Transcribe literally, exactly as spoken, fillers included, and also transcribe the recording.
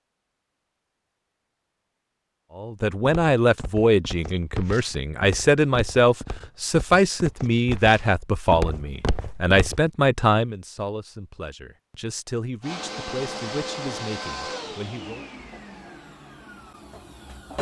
That when I left voyaging and commercing, I said in myself, sufficeth me that hath befallen me, and I spent my time in solace and pleasure, just till he reached the place to which he was making, when he wrote